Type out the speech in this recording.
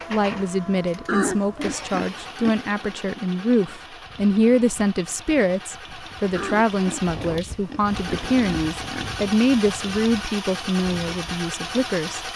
Light was admitted and smoke discharged through an aperture in the roof, and here the scent of spirits, for the traveling smugglers who haunted the Pyrenees had made this rude people familiar with the use of liquors.